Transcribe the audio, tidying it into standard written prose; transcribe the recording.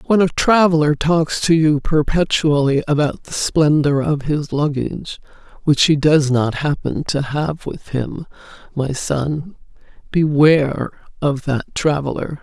When a traveler talks to you perpetually about the splendor of his luggage, which he does not happen to have with him, my son, beware of that traveler.